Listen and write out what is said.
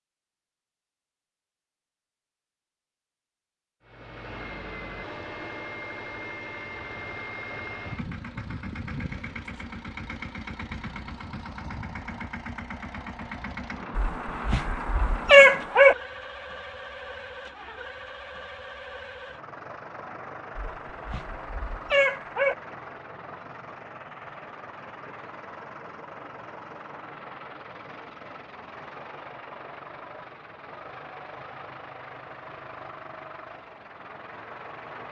(no speech)